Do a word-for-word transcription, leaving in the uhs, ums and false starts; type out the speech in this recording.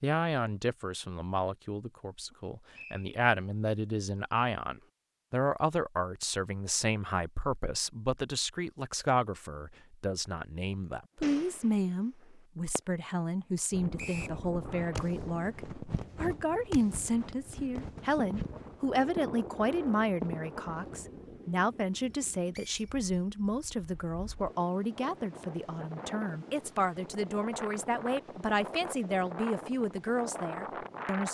The ion differs from the molecule, the corpuscle, and the atom in that it is an ion. There are other arts serving the same high purpose, but the discreet lexicographer does not name them. Please, ma'am, whispered Helen, who seemed to think the whole affair a great lark. Our guardian sent us here. Helen, who evidently quite admired Mary Cox, now ventured to say that she presumed most of the girls were already gathered for the autumn term. It's farther to the dormitories that way, but I fancy there'll be a few of the girls there.